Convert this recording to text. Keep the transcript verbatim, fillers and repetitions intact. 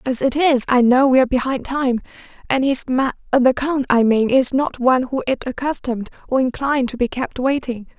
As it is, I know we're behind time, and his ma- the Count, I mean, is not one who is accustomed or inclined to be kept waiting.